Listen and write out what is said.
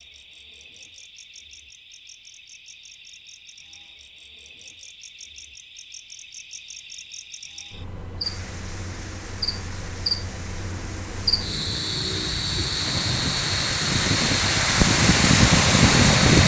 (no speech)